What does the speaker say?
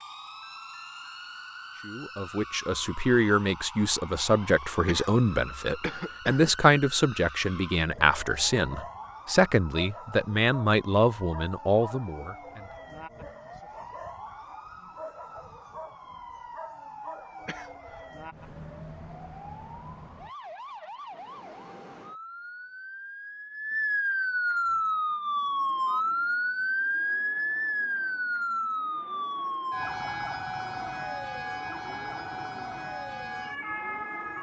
of which a superior makes use of a subject for his own benefit, and this kind of subjection began after sin. Secondly, that man might love woman all the more.